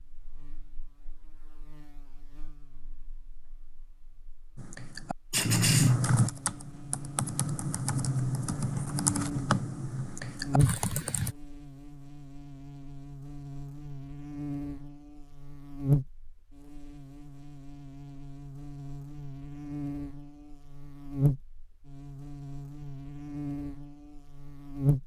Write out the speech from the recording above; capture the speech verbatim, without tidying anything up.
(no speech)